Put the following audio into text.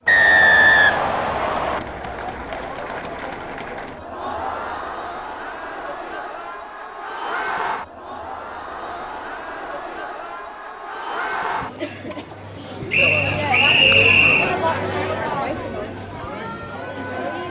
(no speech)